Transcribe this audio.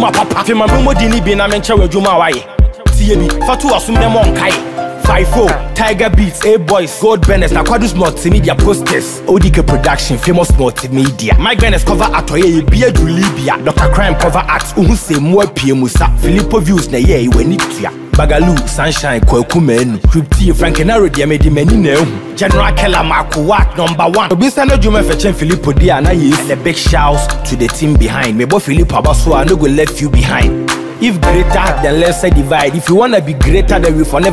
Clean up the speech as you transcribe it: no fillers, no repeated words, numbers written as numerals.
my papa fi my memo dini be na menche wadwuma waye tie bi fatu asum dem on kai 5-4 Tiger Beats A-Boys Gold Bennett na Quadus Multimedia Posters ODK Production Famous Multimedia Mike Bennett cover art oye bia Julibia Dr. Crime cover art uhuse mo apie musa Filippo Views na ye wanitia Bagalu Sunshine Kwakumenu Crypti Frankenaro dia medi mani na ehu General Keller Marco Watt #1 Obisa no dwuma fechen Filippo dia na yes and a big shouts to the team behind me bo Filippo abaso I no go left you behind. If greater then lesser divide. If you wanna be greater then we for never